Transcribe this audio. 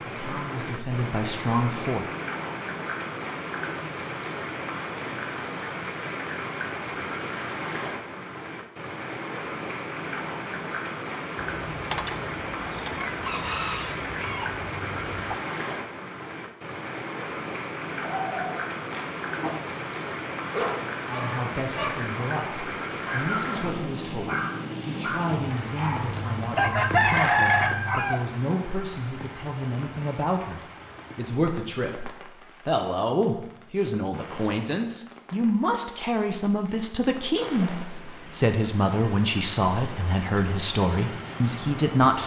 The town was defended by strong fort. And how best to bring her up. And this is what he was told. He tried in vain to find out what had become of her, but there was no person who could tell him anything about her. It's worth the trip. Hello, here's an old acquaintance. You must carry some of this to the king, said his mother when she saw it and had heard his story. He did not